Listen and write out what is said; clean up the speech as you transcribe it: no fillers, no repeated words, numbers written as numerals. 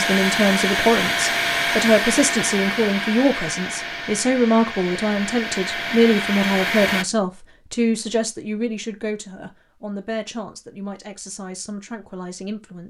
them in terms of abhorrence, but her persistency in calling for your presence is so remarkable that I am tempted, merely from what I have heard myself, to suggest that you really should go to her, on the bare chance that you might exercise some tranquilizing influence